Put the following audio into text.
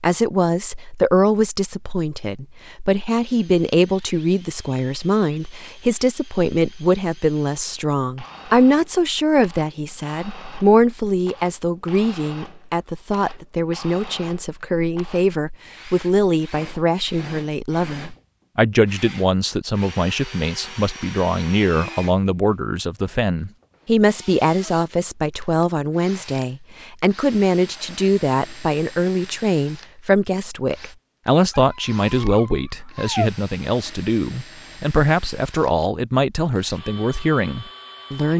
As it was, the Earl was disappointed, but had he been able to read the squire's mind, his disappointment would have been less strong. "I'm not so sure of that," he said, mournfully, as though grieving at the thought that there was no chance of currying favor with Lily by thrashing her late lover. "I judged at once that some of my shipmates must be drawing near along the borders of the fen. He must be at his office by 12 on Wednesday, and could manage to do that by an early train from Guestwick." Alice thought she might as well wait, as she had nothing else to do, and perhaps, after all, it might tell her something worth hearing. "Learn